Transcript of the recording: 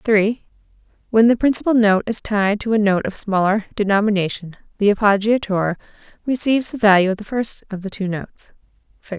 3. When the principal note is tied to a note of smaller denomination, the appoggiatura receives the value of the first of the two notes.